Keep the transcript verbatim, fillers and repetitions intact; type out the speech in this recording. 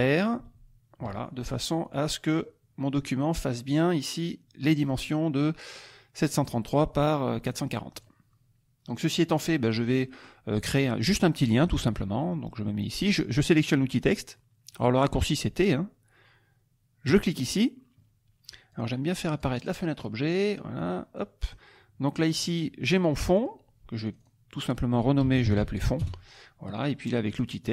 voilà, de façon à ce que mon document fasse bien ici les dimensions de sept cent trente-trois par quatre cent quarante. Donc ceci étant fait, ben, je vais euh, créer un, juste un petit lien tout simplement. Donc je me mets ici, je, je sélectionne l'outil texte. Alors le raccourci c'est T. Hein. Je clique ici. Alors j'aime bien faire apparaître la fenêtre objet. Voilà, hop. Donc là ici j'ai mon fond que je vais tout simplement renommer, je vais l'appeler fond. Voilà, et puis là avec l'outil texte.